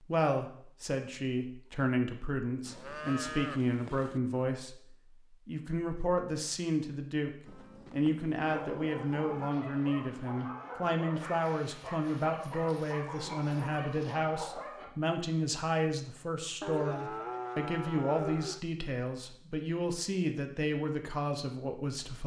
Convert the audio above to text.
"Well," said she, turning to Prudence, and speaking in a broken voice, "you can report this scene to the Duke, and you can add that we have no longer need of him. Climbing flowers clung about the doorway of this uninhabited house, mounting as high as the first story. I give you all these details, but you will see that they were the cause of what was to follow.